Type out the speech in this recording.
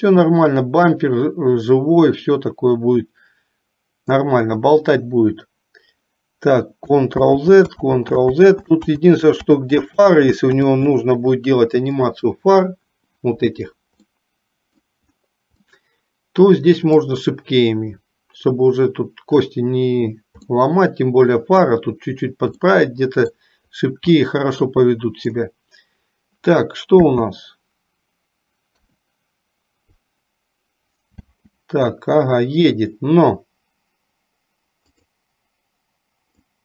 Все нормально, бампер живой, все такое будет нормально, болтать будет. Так, Ctrl-Z, Ctrl-Z. Тут единственное, что где фары, если у него нужно будет делать анимацию фар, вот этих, то здесь можно с эпкеями, чтобы уже тут кости не ломать, тем более фара, тут чуть-чуть подправить, где-то шипки хорошо поведут себя. Так, что у нас? Так, ага, едет, но